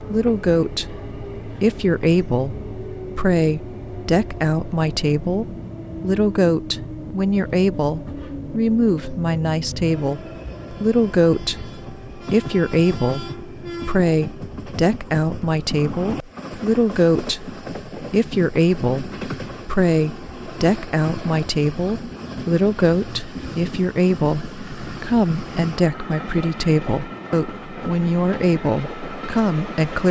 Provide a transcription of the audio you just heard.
Little goat, if you're able, pray, deck out my table. Little goat, when you're able, remove my nice table. Little goat, if you're able, pray, deck out my table. Little goat, if you're able, pray, deck out my table. Little goat, if you're able, come and deck my pretty table. Goat, when you're able, come and clear